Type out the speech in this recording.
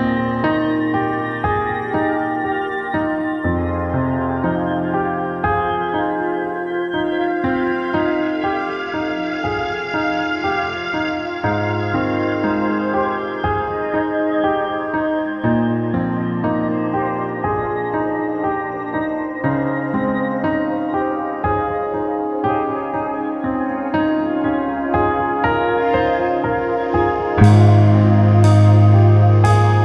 (no speech)